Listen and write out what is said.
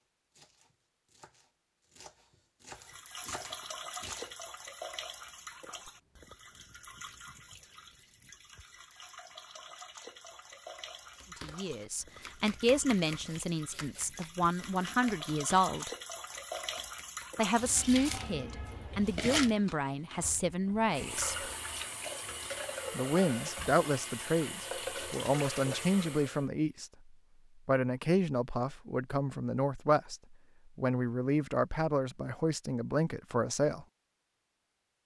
Years, and Gesner mentions an instance of one 100 years old. They have a smooth head, and the gill membrane has 7 rays. The winds, doubtless the trades, were almost unchangeably from the east, but an occasional puff would come from the northwest, when we relieved our paddlers by hoisting a blanket for a sail.